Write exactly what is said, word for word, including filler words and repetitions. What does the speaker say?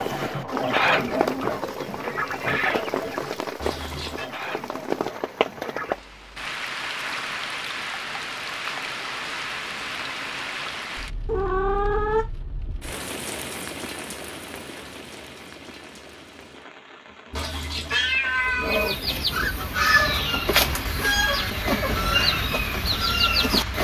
(no speech)